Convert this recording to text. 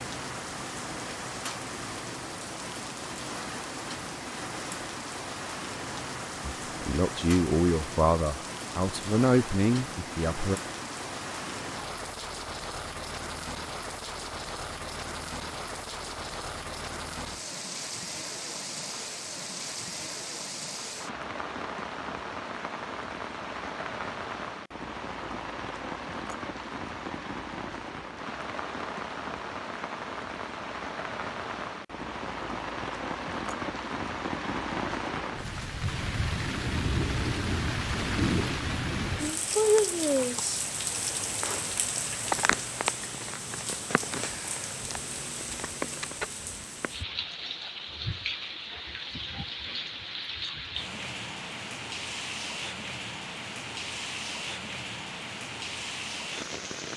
He locked you or your father out of an opening with the upper.